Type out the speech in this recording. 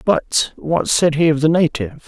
But what said he of the native?